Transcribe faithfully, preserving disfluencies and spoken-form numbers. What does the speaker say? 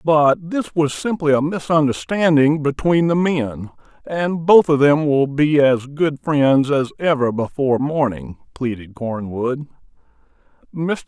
But this was simply a misunderstanding between the men, and both of them will be as good friends as ever before morning," pleaded Cornwood. Mister